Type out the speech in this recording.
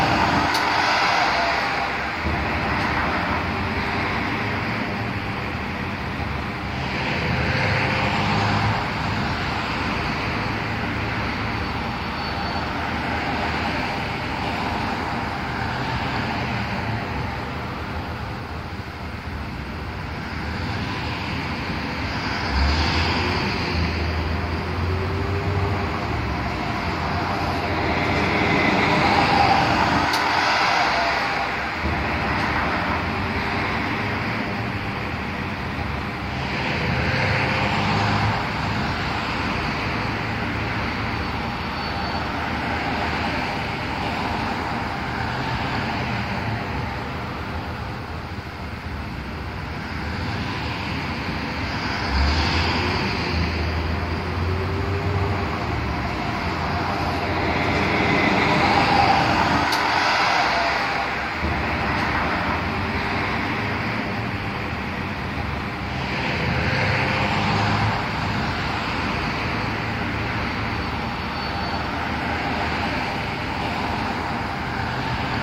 (no speech)